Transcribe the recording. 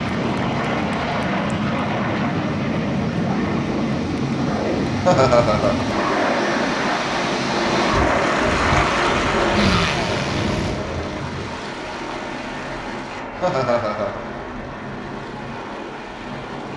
(no speech)